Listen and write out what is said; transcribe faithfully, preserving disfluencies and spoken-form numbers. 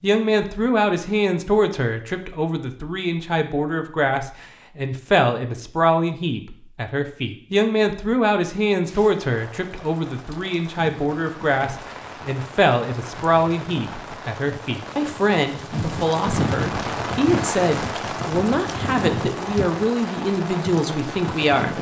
The young man threw out his hands towards her, tripped over the three-inch high border of grass, and fell in a sprawling heap at her feet. The young man threw out his hands towards her, tripped over the three-inch high border of grass, and fell in a sprawling heap at her feet. My friend, the philosopher, he had said, we're not habit that we are really the individuals we think we are.